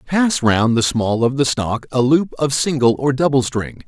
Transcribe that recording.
Pass round the small of the stock a loop of single or double string.